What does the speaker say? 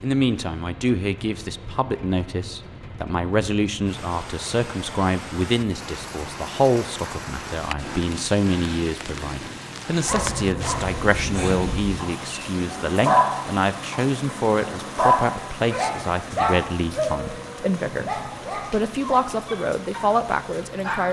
In the meantime, I do here give this public notice that my resolutions are to circumscribe within this discourse the whole stock of matter I have been so many years providing. The necessity of this digression will easily excuse the length, and I have chosen for it as proper a place as I could readily find. In Vicar. But a few blocks up the road, they fall out backwards and inquire